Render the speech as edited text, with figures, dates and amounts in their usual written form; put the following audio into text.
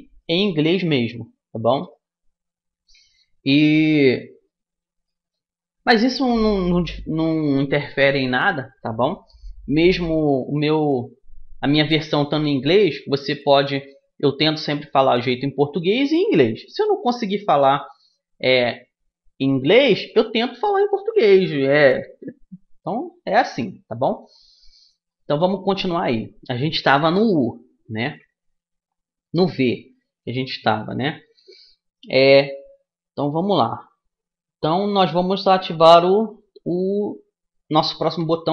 em inglês mesmo, tá bom? Mas isso não interfere em nada, tá bom? Mesmo a minha versão estando em inglês, eu tento sempre falar o jeito em português e em inglês. Se eu não conseguir falar em inglês, eu tento falar em português. Então é assim, tá bom? Então vamos continuar aí. A gente estava no U, né? No V a gente estava, né? Então vamos lá. Então nós vamos ativar o nosso próximo botão,